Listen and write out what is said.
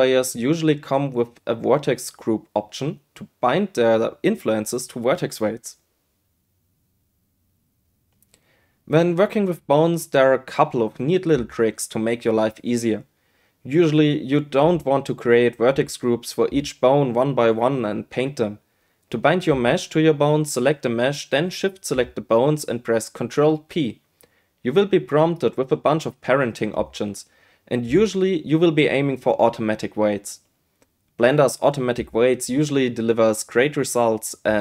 players usually come with a vertex group option to bind their influences to vertex weights. When working with bones, there are a couple of neat little tricks to make your life easier. Usually you don't want to create vertex groups for each bone one by one and paint them. To bind your mesh to your bones, select the mesh, then shift select the bones and press Ctrl P. You will be prompted with a bunch of parenting options, and usually you will be aiming for automatic weights. Blender's automatic weights usually delivers great results